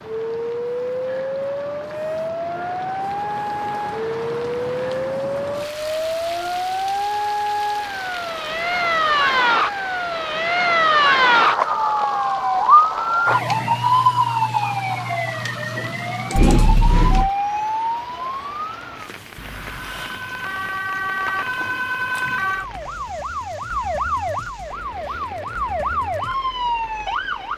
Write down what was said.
(no speech)